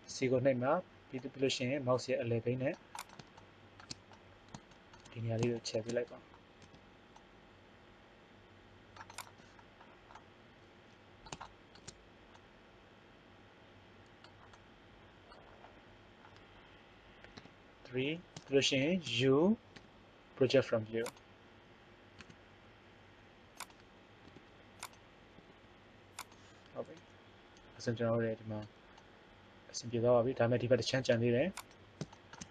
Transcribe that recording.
C ကိုနှိပ်မှာပြီးလို့ရှိရင် mouse ရဲ့အလယ်ဘိန်းနဲ့ဒီနေရာလေးကိုချက်ပြလိုက်ပါပြီးလို့ရှိရင် U project from viewဟုတ်ပြီအစကျွန်တော်တို့ဒီမှာအဆင်ပြေသွားပါပြီဒါပေမဲ့ဒီဘက်တစ်ချမ်းကြံသေးတယ်